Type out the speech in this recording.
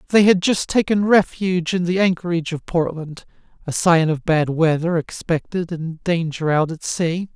They had just taken refuge in the anchorage of Portland, a sign of bad weather expected and danger out at sea.